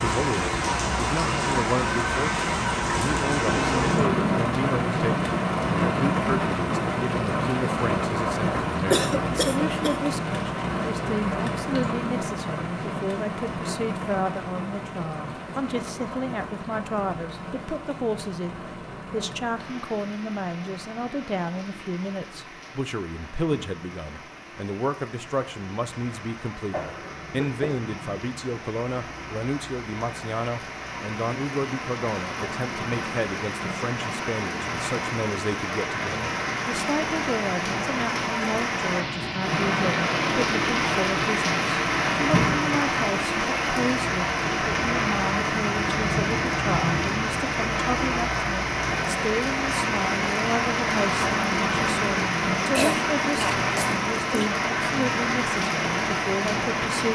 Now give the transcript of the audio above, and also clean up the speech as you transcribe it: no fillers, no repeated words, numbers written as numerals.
Isn't that having to learn brute force? You only got the same way that you do undertake. And a brute Hercules, giving the King of France his example. The solution of this question was deemed absolutely necessary before they could proceed further on the trial. I'm just settling out with my drivers, but put the horses in. There's chaff and corn in the mangers, and I'll be down in a few minutes. Butchery and pillage had begun, and the work of destruction must needs be completed. In vain did Fabrizio Colonna, Ranuzio di Mazziano, and Don Ugo di Cardona attempt to make head against the French and Spaniards with such men as they could get together. The stately door opens and out from Lord George's hardly again, but looking full of business. He looked into my face and got pleased with me, but in the mind of me which was a little child, and used to come toddling up to me, staring and smiling all over the place in which he saw me. So much of this was deemed absolutely necessary before they could proceed